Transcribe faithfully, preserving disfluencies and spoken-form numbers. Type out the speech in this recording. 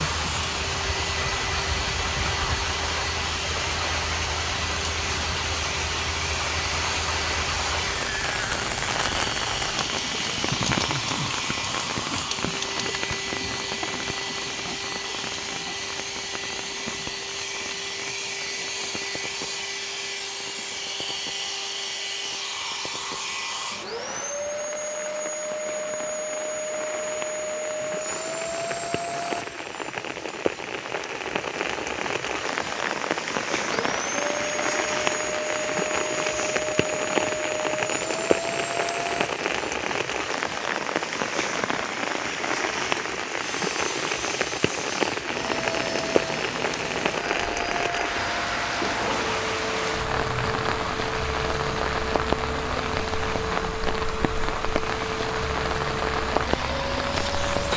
(no speech)